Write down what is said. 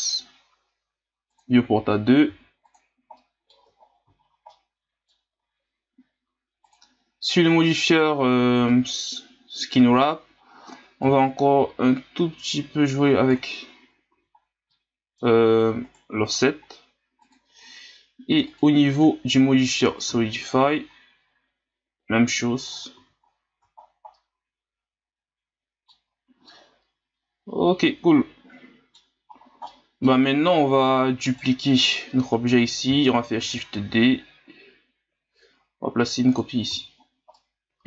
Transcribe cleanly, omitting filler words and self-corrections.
viewporter 2, sur le modifieur skin wrap, on va encore un tout petit peu jouer avec l'offset. Et au niveau du modifieur solidify, même chose. Ok, cool. Bah maintenant on va dupliquer notre objet ici, on va faire Shift D, on va placer une copie ici.